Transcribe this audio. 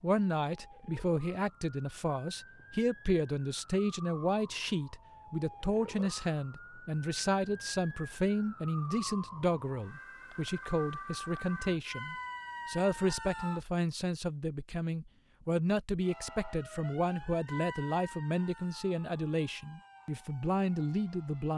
One night, before he acted in a farce, he appeared on the stage in a white sheet with a torch in his hand and recited some profane and indecent doggerel, which he called his recantation. Self-respect and the fine sense of the becoming were not to be expected from one who had led a life of mendicancy and adulation. If the blind lead the blind,